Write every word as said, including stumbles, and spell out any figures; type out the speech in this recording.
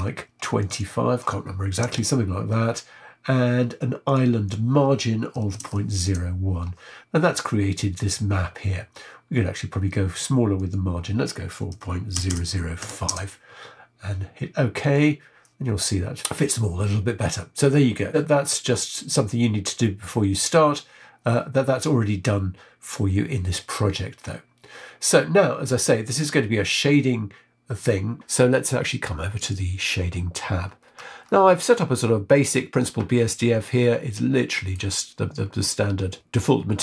like twenty-five, can't remember exactly, something like that, and an island margin of zero point zero one. And that's created this map here. We could actually probably go smaller with the margin. Let's go for zero point zero zero five and hit OK. And you'll see that fits them all a little bit better. So there you go. That's just something you need to do before you start. Uh, that, that's already done for you in this project though. So now, as I say, this is going to be a shading thing. So let's actually come over to the shading tab. Now I've set up a sort of basic Principled B S D F here. It's literally just the, the, the standard default material.